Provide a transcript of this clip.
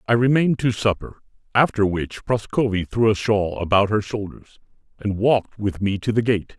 I remained to supper, after which Prascovy threw a shawl about her shoulders and walked with me to the gate.